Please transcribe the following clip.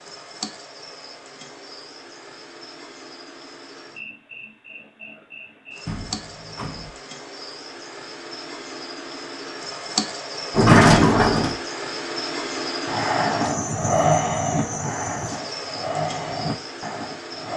(no speech)